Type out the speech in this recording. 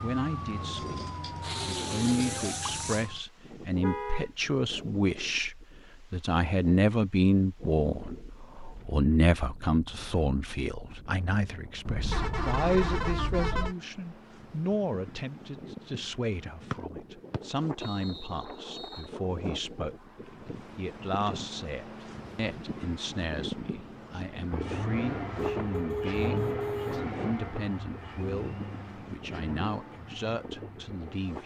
When I did sleep, it was only to express an impetuous wish that I had never been born, or never come to Thornfield. I neither expressed surprise at this resolution, nor attempted to dissuade her from it. Some time passed before he spoke. He at last said, "It ensnares me. I am a free human being with an independent will, which I now exert to leave